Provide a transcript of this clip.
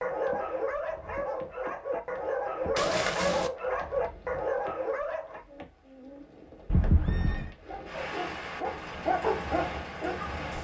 (no speech)